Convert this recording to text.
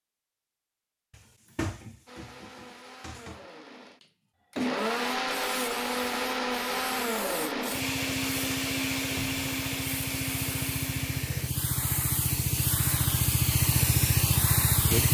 (no speech)